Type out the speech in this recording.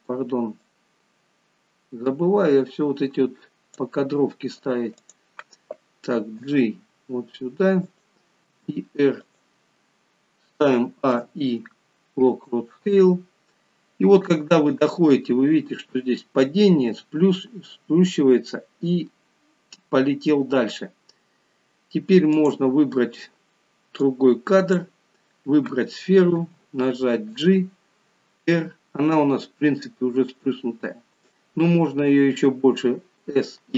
Пардон. Забываю я все вот эти вот покадровки ставить. Так, G вот сюда. И R. Ставим A и Lock Rod Scale. И вот когда вы доходите, вы видите, что здесь падение сплющивается и полетел дальше. Теперь можно выбрать другой кадр, выбрать сферу, нажать G, R. Она у нас в принципе уже сплюснутая. Но можно ее еще больше S и